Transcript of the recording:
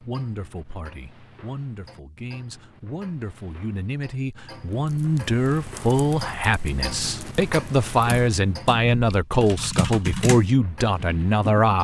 Wonderful party, wonderful games, wonderful unanimity, wonderful happiness. Take up the fires and buy another coal scuttle before you dot another I.